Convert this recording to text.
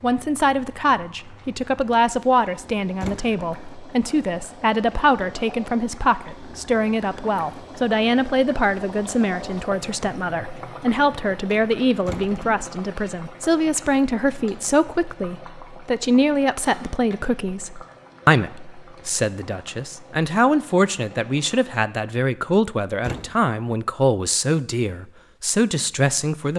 Once inside of the cottage, he took up a glass of water standing on the table, and to this added a powder taken from his pocket, stirring it up well. So Diana played the part of a good Samaritan towards her stepmother, and helped her to bear the evil of being thrust into prison. Sylvia sprang to her feet so quickly that she nearly upset the plate of cookies. "Climate," said the Duchess, "and how unfortunate that we should have had that very cold weather at a time when coal was so dear, so distressing for the